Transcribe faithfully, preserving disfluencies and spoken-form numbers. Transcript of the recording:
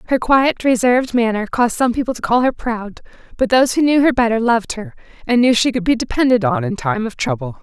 Her quiet, reserved manner caused some people to call her proud, but those who knew her better loved her and knew she could be depended on in time of trouble.